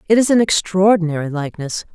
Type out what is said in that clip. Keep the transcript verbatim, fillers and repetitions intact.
It is an extraordinary likeness,